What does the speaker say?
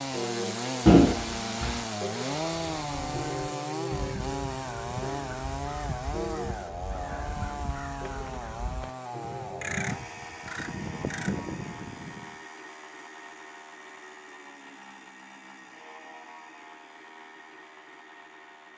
(no speech)